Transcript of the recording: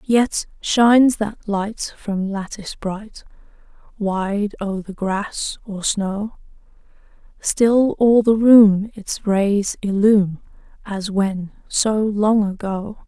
Yet shines that light from lattice bright, wide o'er the grass or snow. Still all the room its rays illume, as when, so long ago,